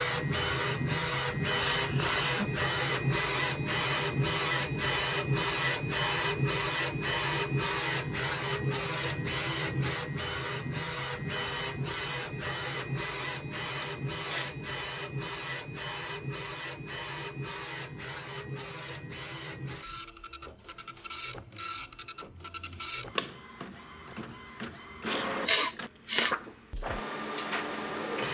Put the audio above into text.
(no speech)